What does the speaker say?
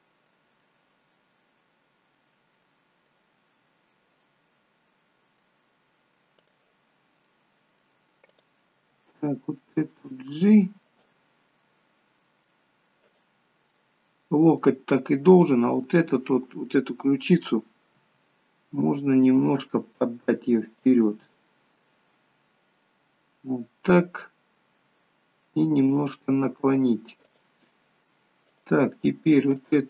à côté тут G. Локоть так и должен, а вот эту ключицу можно немножко подать ее вперед. Вот так. И немножко наклонить. Так, теперь вот эту